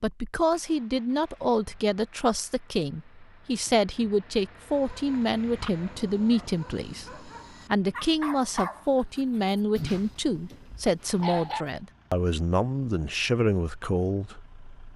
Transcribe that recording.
But because he did not altogether trust the king, he said he would take 14 men with him to the meeting place. And the king must have 14 men with him too, said Sir Mordred. I was numbed and shivering with cold.